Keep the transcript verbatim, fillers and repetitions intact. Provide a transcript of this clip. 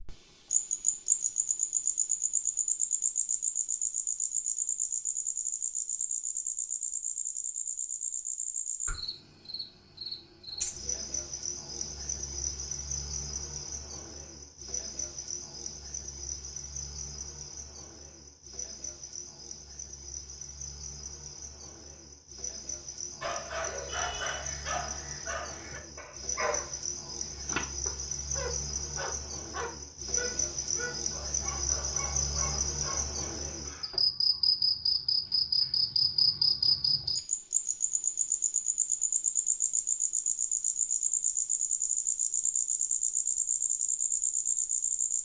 (no speech)